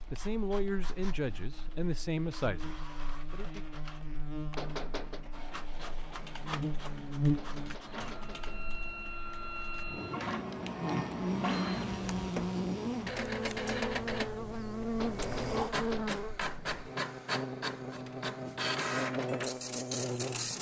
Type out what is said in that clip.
the same lawyers and judges, and the same assizes.